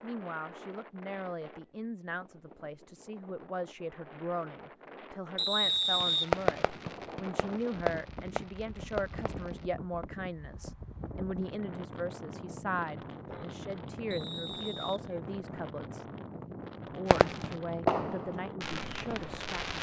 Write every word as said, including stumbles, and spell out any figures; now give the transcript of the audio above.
Meanwhile she looked narrowly at the ins and outs of the place to see who it was she had heard groaning, till her glance fell on Zumurrud, when she knew her, and she began to show her customers yet more kindness. And when he ended his verses, he sighed and shed tears, and repeated also these couplets: Or in such a way that the knight would be sure to scratch his